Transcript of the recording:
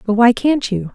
But why can't you?